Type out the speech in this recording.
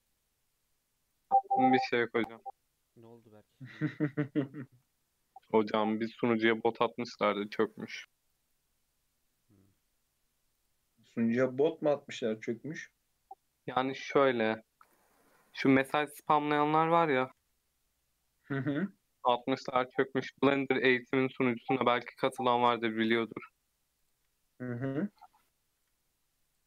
Bir şey yok hocam. Ne oldu belki? Hocam bir sunucuya bot atmışlardı, çökmüş. Sunucuya bot mu atmışlar, çökmüş? Yani şöyle, şu mesaj spamlayanlar var ya. Atmışlar, çökmüş. Blender eğitimin sunucusuna belki katılan vardır, biliyordur.